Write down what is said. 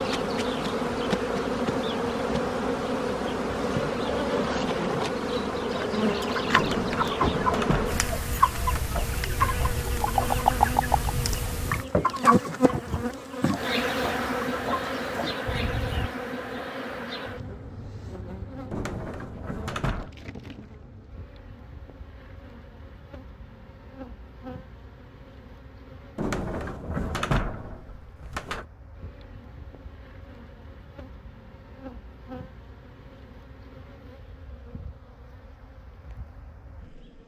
(no speech)